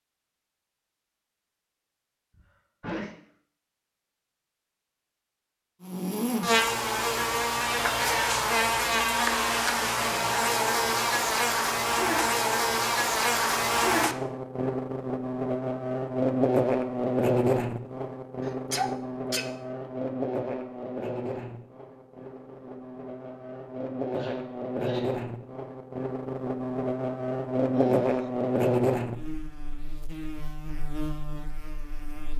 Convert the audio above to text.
(no speech)